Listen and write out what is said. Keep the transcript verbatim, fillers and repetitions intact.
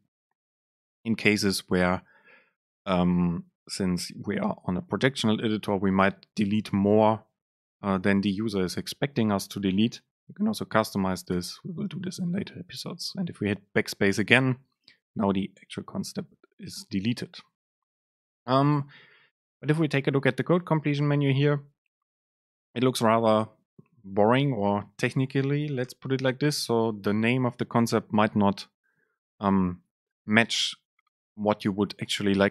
in cases where, um, since we are on a projectional editor, we might delete more uh, than the user is expecting us to delete. You can also customize this. We will do this in later episodes. And if we hit backspace again, now the actual concept is deleted. Um, but if we take a look at the code completion menu here, it looks rather boring or technically, let's put it like this. So the name of the concept might not um, match what you would actually like